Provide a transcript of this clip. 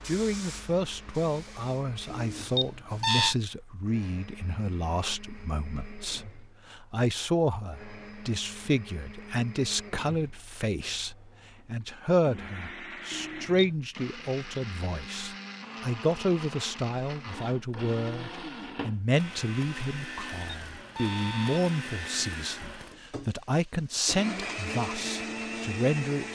During the first 12 hours I thought of Mrs. Reed in her last moments. I saw her disfigured and discoloured face, and heard her strangely altered voice. I got over the stile without a word, and meant to leave him calm. The mournful season, that I consent thus to render it